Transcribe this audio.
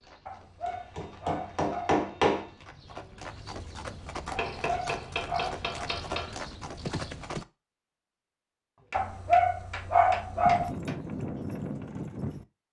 (no speech)